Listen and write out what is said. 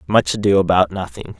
Much Ado About Nothing.